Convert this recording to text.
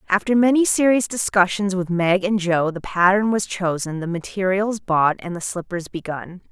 After many serious discussions with Meg and Joe, the pattern was chosen, the materials bought, and the slippers begun.